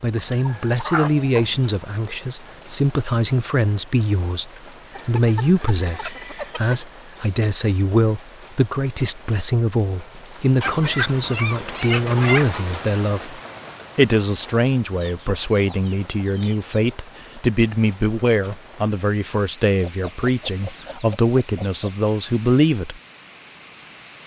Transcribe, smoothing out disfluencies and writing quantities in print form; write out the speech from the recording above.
may the same blessed alleviations of anxious, sympathizing friends be yours, and may you possess, as I dare say you will, the greatest blessing of all, in the consciousness of not being unworthy of their love. It is a strange way of persuading me to your new faith, to bid me beware, on the very first day of your preaching, of the wickedness of those who believe it.